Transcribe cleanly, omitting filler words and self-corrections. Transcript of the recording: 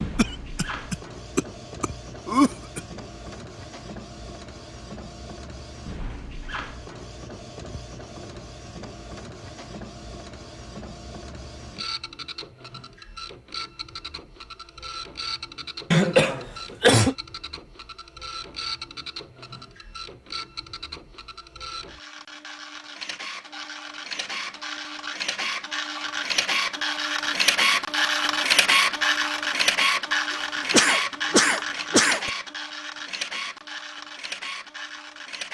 (no speech)